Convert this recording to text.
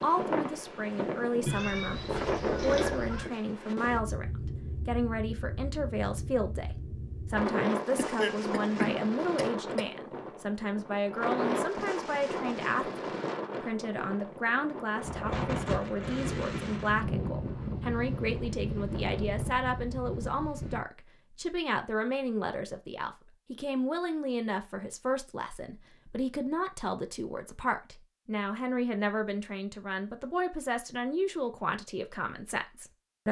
All through the spring and early summer months, boys were in training for miles around, getting ready for Intervale's field day. Sometimes this cup was won by a middle-aged man, sometimes by a girl, and sometimes by a trained athlete. Printed on the ground glass top of the store were these words in black and gold. Henry, greatly taken with the idea, sat up until it was almost dark, chipping out the remaining letters of the alphabet. He came willingly enough for his first lesson, but he could not tell the two words apart. Now, Henry had never been trained to run, but the boy possessed an unusual quantity of common sense.